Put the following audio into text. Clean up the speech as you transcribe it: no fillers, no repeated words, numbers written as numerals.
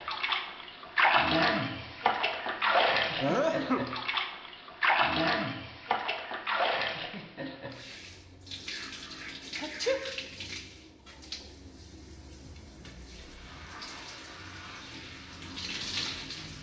(no speech)